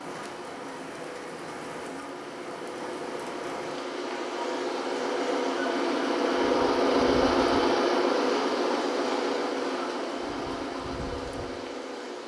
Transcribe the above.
(no speech)